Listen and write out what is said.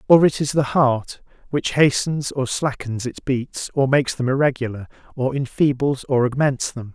Or it is the heart, which hastens or slackens its beats, or makes them irregular, or enfeebles or augments them.